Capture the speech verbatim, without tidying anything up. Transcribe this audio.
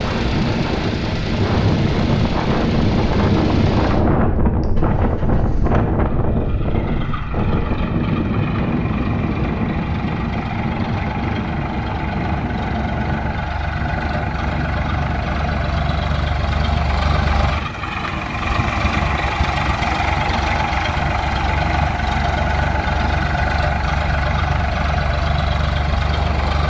(no speech)